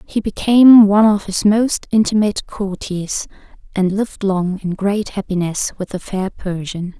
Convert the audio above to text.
He became one of his most intimate courtiers and lived long in great happiness with the fair Persian.